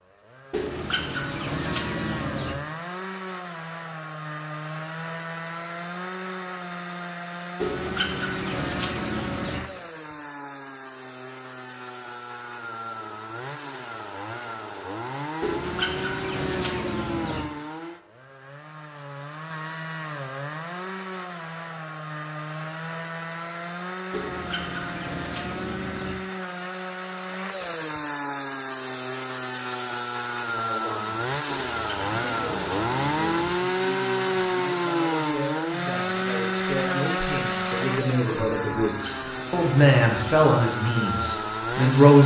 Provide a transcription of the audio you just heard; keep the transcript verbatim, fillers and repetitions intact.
Old man fell on his knees and rose